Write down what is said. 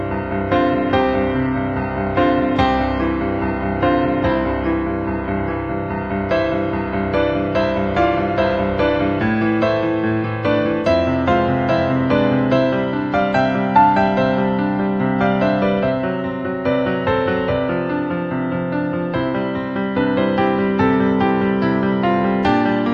(no speech)